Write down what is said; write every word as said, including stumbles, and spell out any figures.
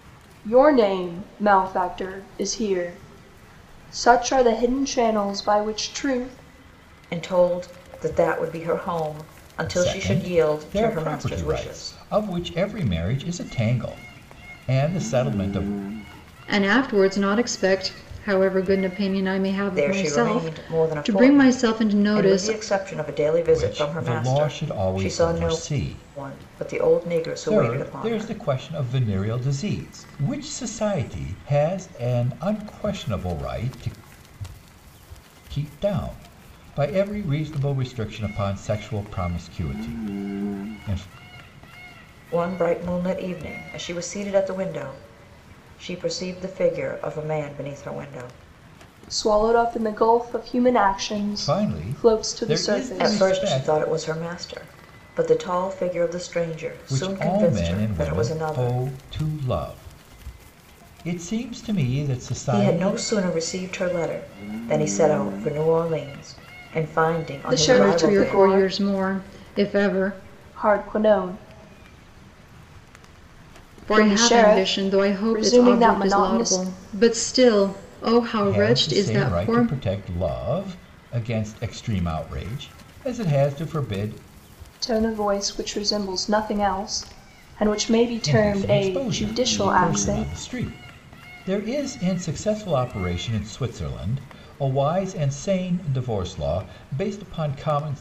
Your name, malefactor, is here. Such are the hidden channels by which truth, and told that that would be her home until Second, she should yield to her master's wishes, of which every marriage is a tangle, and the settlement of... And afterwards not expect, however good an opinion I may have of myself, more than a to bring myself into notice, and with the exception of a daily visit from her master, the law should always she saw no one but the old negress who Third, waited upon there's her. There's the question of venereal disease. Which society has an unquestionable right to keep down by every reasonable restriction upon sexual promiscuity? And one bright moonlit evening, as she was seated at the window, she perceived the figure of a man beneath her window. Swallowed up in the gulf of human actions, finally floats to the surface. At first she thought it was her master, but the tall figure of the stranger soon convinced her that it was another. Owe to love. It seems to me that society... He had no sooner received her letter than he set out for New Orleans, and finding on his arrival three or four years more, if ever, Hardquanonne. For I have ambition, though I hope its object is laudable. But still, oh, how wretched is that right poor... to protect love against extreme outrage, as it has to forbid... Tone of voice which resembles nothing else, and which may be termed a judicial accent. The street. There is in successful operation in Switzerland a wise and sane divorce law based upon common